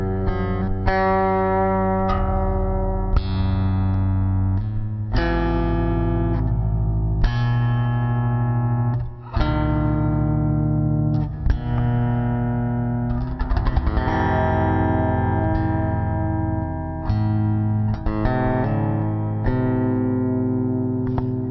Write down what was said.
(no speech)